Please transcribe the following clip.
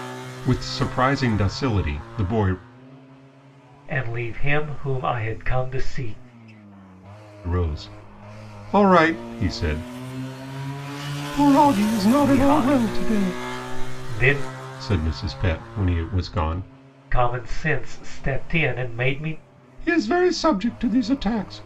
With surprising docility, the boy "And leave him whom I had come to seek," rose. "All right," he said. "Poor Augie is not at all well today." "Then," said Mrs. Pett, when he was gone, "common sense stepped in and made me—" "He is very subject to these attacks.